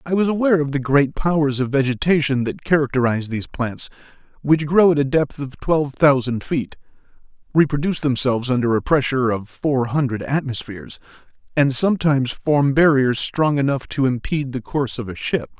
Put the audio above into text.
I was aware of the great powers of vegetation that characterize these plants, which grow at a depth of 12,000 feet, reproduce themselves under a pressure of 400 atmospheres, and sometimes form barriers strong enough to impede the course of a ship.